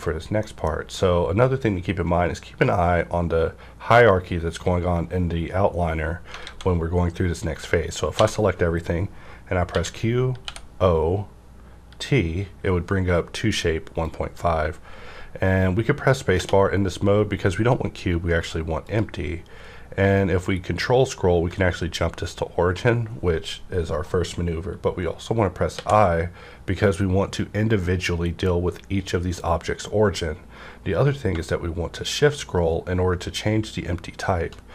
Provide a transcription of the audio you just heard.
for this next part. So another thing to keep in mind is keep an eye on the hierarchy that's going on in the outliner when we're going through this next phase. So if I select everything and I press Q, O, T, it would bring up 2Shape 1.5. And we could press spacebar in this mode because we don't want cube, we actually want empty. And if we control scroll, we can actually jump this to origin, which is our first maneuver. But we also want to press I because we want to individually deal with each of these objects' origin. The other thing is that we want to shift scroll in order to change the empty type.